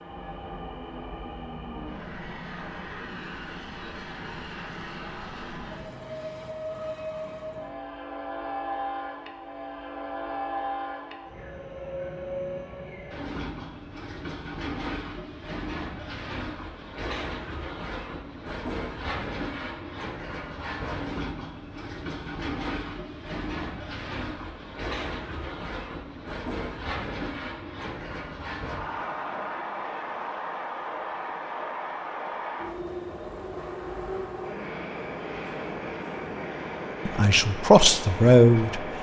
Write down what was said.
I shall cross the road